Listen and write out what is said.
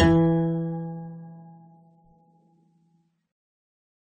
(no speech)